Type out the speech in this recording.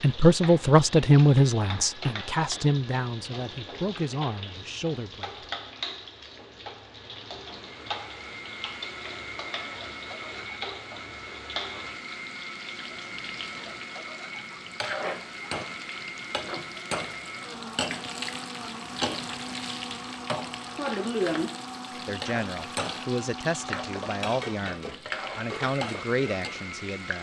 And Percival thrust at him with his lance, and cast him down so that he broke his arm and his shoulder blade. Their general, who was attested to by all the army, on account of the great actions he had done.